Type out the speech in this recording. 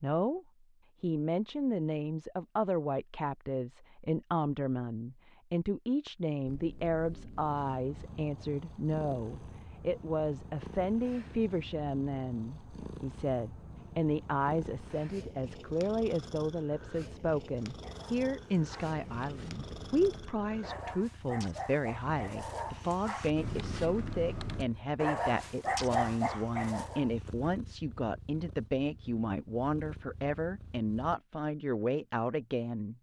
No, he mentioned the names of other white captives in Omdurman, and to each name the Arab's eyes answered no. It was Effendi Feversham then, he said, and the eyes assented as clearly as though the lips had spoken. Here in Sky Island, we prize truthfulness very highly. The fog bank is so thick and heavy that it blinds one, and if once you got into the bank, you might wander forever and not find your way out again.